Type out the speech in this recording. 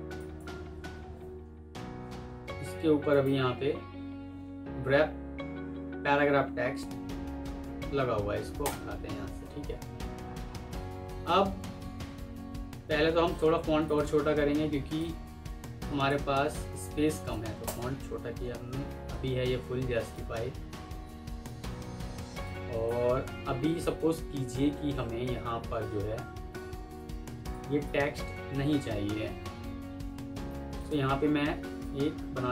इसके ऊपर अभी यहाँ पे व्रैप पैराग्राफ टेक्स्ट लगा हुआ है, इसको हटाते हैं यहाँ से। ठीक है, अब पहले तो हम थोड़ा फॉन्ट और छोटा करेंगे क्योंकि हमारे पास स्पेस कम है, तो फॉन्ट छोटा किया हमने। अभी है ये फुल जस्टिफाइड। और अभी सपोज कीजिए कि हमें यहाँ पर जो है ये टेक्स्ट नहीं चाहिए, तो यहाँ पे मैं एक बना